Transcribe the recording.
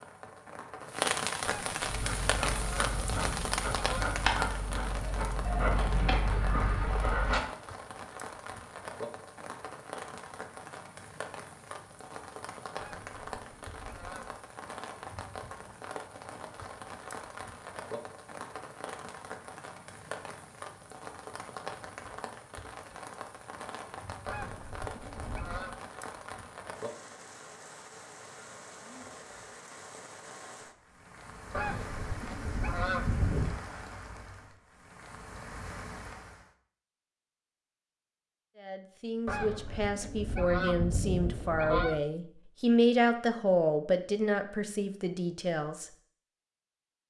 Things which passed before him seemed far away. He made out the whole, but did not perceive the details.